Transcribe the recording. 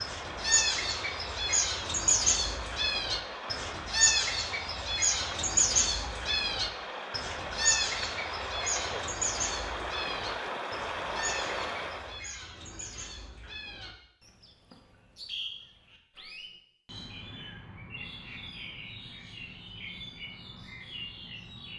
(no speech)